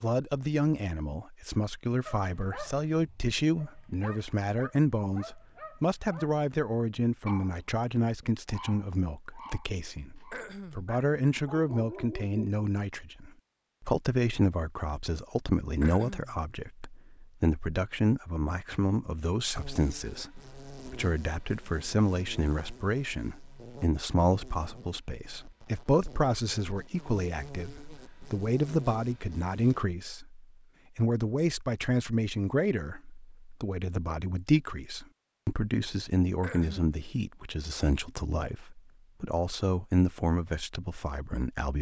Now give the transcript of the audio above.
Blood of the young animal, its muscular fiber, cellular tissue, nervous matter, and bones must have derived their origin from the nitrogenized constituent of milk, the casein. For butter and sugar of milk contain no nitrogen. Cultivation of our crops is ultimately no other object than the production of a maximum of those substances which are adapted for assimilation and respiration in the smallest possible space. If both processes were equally active, the weight of the body could not increase, and were the waste by transformation greater, the weight of the body would decrease. It produces in the organism the heat which is essential to life, but also in the form of vegetable fiber and albumin.